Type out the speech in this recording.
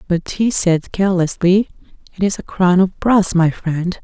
But he said carelessly, "It is a crown of brass, my friend.